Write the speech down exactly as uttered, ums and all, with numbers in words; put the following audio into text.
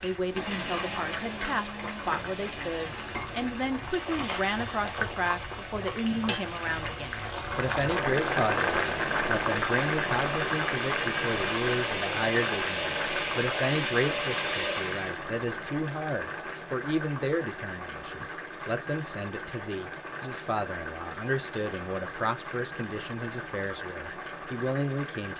They waited until the cars had passed the spot where they stood, and then quickly ran across the track before the engine came around again. But if any grave cause arises, let them bring the cognizance of it before the rulers of a higher dignity. But if any great difficulty arises that is too hard for even their determination, let them send it to thee. His father-in-law understood in what a prosperous condition his affairs were. He willingly came